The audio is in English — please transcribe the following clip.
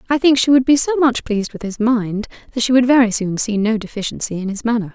I think she would be so much pleased with his mind that she would very soon see no deficiency in his manner.